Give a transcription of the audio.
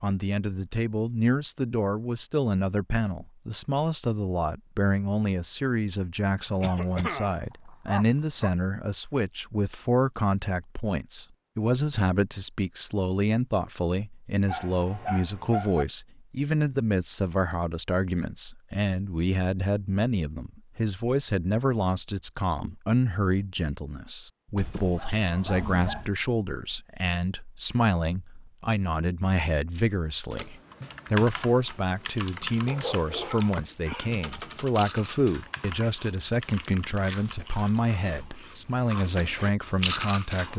On the end of the table nearest the door was still another panel, the smallest of the lot, bearing only a series of jacks along one side, and in the center a switch with 4 contact points. It was his habit to speak slowly and thoughtfully, in his low, musical voice, even in the midst of our hottest arguments, and we had had many of them. His voice had never lost its calm, unhurried gentleness. With both hands I grasped her shoulders, and, smiling, I nodded my head vigorously. They were forced back to the teeming source from whence they came, for lack of food. I adjusted a second contrivance upon my head, smiling as I shrank from the contact